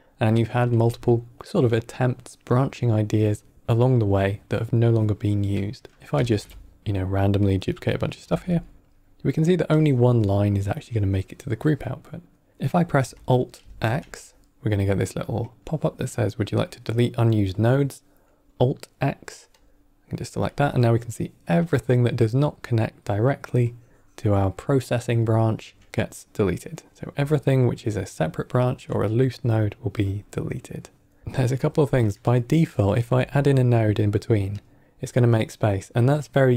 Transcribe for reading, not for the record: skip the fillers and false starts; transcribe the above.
and you've had multiple sort of attempts, branching ideas along the way that have no longer been used. If I just, you know, randomly duplicate a bunch of stuff here, we can see that only one line is actually going to make it to the group output. If I press Alt-X, we're going to get this little pop-up that says, would you like to delete unused nodes? Alt-X, I can just select that, and now we can see everything that does not connect directly to our processing branch gets deleted. So everything which is a separate branch or a loose node will be deleted. There's a couple of things. By default, if I add in a node in between, it's going to make space, and that's very